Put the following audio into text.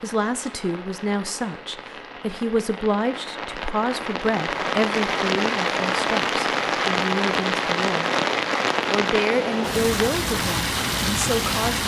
His lassitude was now such that he was obliged to pause for breath every 3 or 4 steps and lean against the wall, or bear any ill will to him, and so caused